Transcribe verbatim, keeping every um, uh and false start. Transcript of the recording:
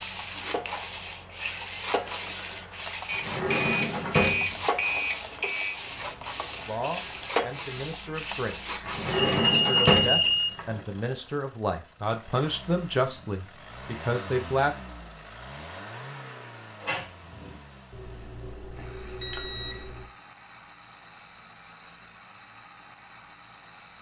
Law and the minister of grace, the minister of death and the minister of life. God punished them justly, because they blasphemed.